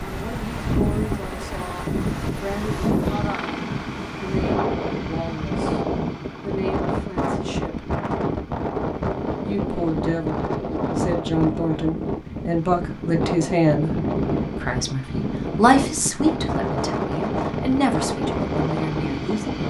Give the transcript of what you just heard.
Boys I saw branded cut up the name of Walrus, the name of Francis Ship. "You poor devil," said John Thornton, and Buck licked his hand. Cries Murphy. "Life is sweet, let me tell you, and never sweeter than when we are near losing it.